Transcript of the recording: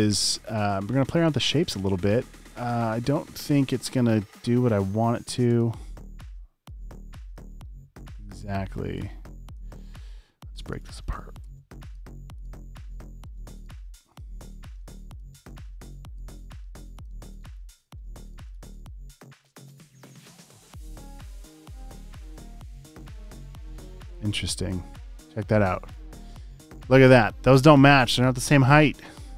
is we're going to play around with the shapes a little bit. I don't think it's going to do what I want it to. Exactly. Let's break this apart. Interesting. Check that out. Look at that. Those don't match. They're not the same height.